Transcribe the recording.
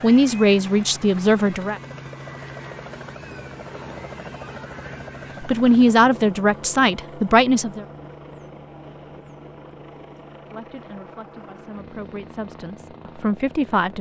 when these rays reach the observer directly. But when he is out of their direct sight, the brightness of their reflected and reflected by some appropriate substance from 55 to